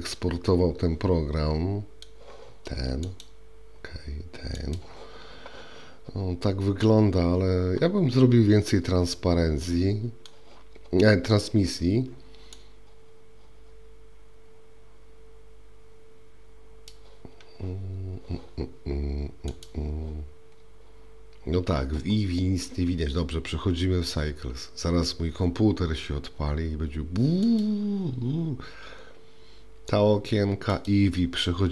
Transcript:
eksportował ten program. Ten. No, tak wygląda, ale ja bym zrobił więcej transmisji. No tak, w Eevee nic nie widać. Dobrze, przechodzimy w Cycles. Zaraz mój komputer się odpali i będzie ta okienka Eevee, przechodzimy.